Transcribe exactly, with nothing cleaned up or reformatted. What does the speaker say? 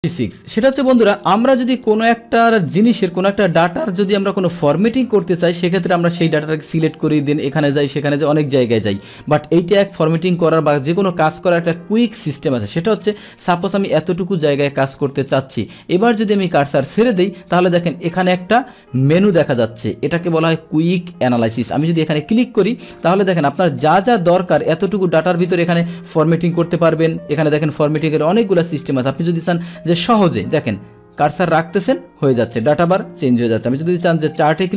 six সেটা হচ্ছে বন্ধুরা আমরা যদি কোনো একটা জিনিসের কোনো একটা ডাটার যদি আমরা কোনো ফরম্যাটিং করতে চাই সেক্ষেত্রে আমরা সেই ডাটাটাকে সিলেক্ট করে দিন এখানে যাই সেখানে যাই অনেক জায়গায় যাই বাট এইটা এক ফরম্যাটিং করার বা যে কোনো কাজ করার একটা কুইক সিস্টেম আছে সেটা হচ্ছে সাপোজ আমি এতটুকু জায়গায় কাজ করতে চাচ্ছি এবার যদি আমি কার্সার ছেড়ে দিই তাহলে দেখেন এখানে একটা মেনু দেখা যাচ্ছে এটাকে বলা হয় কুইক অ্যানালাইসিস আমি যদি এখানে ক্লিক করি তাহলে দেখেন আপনার যা যা দরকার এতটুকু ডাটার ভিতরে এখানে ফরম্যাটিং করতে পারবেন এখানে দেখেন ফরম্যাটিংয়ের অনেকগুলো সিস্টেম আছে আপনি যদি চান যে সহজে দেখেন কার্সার রাখতেছেন হয়ে যাচ্ছে ডাটা বার চেঞ্জ হয়ে যাচ্ছে আমি যদি চান যে চার্টে